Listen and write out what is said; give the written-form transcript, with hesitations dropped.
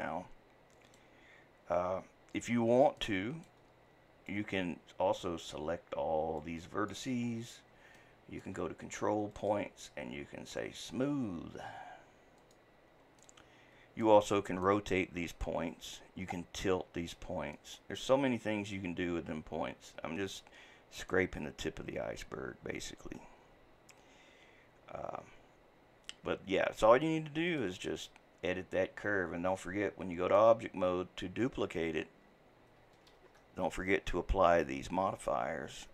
Now, if you want to, you can also select all these vertices. You can go to control points and you can say smooth. You also can rotate these points. You can tilt these points. There's so many things you can do with them points. I'm just scraping the tip of the iceberg, basically. But yeah, so all you need to do is just edit that curve. And don't forget, when you go to object mode to duplicate it, don't forget to apply these modifiers